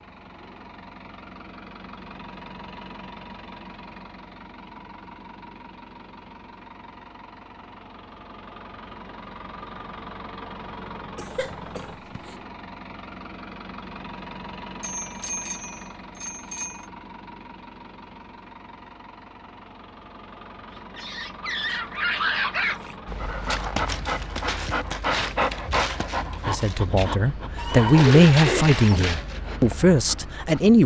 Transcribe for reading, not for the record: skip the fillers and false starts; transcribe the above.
Said to Walter that we may have fighting here. First, at any